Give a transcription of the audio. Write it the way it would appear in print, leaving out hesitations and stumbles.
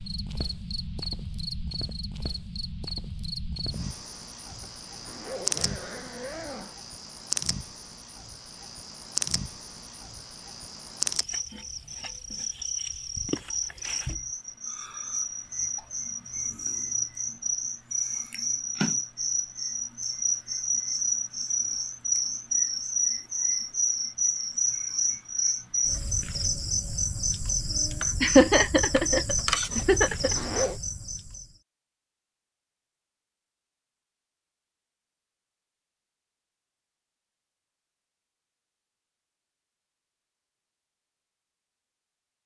(no speech)